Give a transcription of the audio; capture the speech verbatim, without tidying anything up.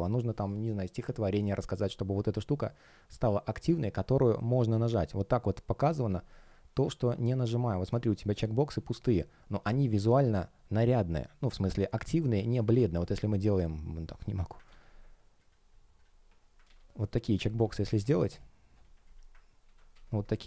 А нужно там, не знаю, стихотворение рассказать, чтобы вот эта штука стала активной, которую можно нажать. Вот так вот показано то, что не нажимаю. Вот смотри, у тебя чекбоксы пустые, но они визуально нарядные. Ну, в смысле, активные, не бледные. Вот если мы делаем... Вот так, не могу. Вот такие чекбоксы, если сделать... Вот такие.